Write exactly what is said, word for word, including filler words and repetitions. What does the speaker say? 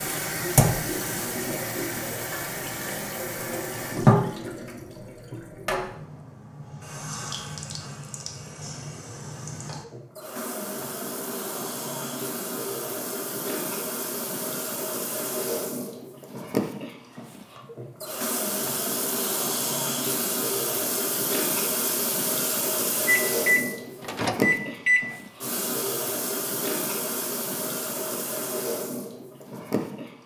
(no speech)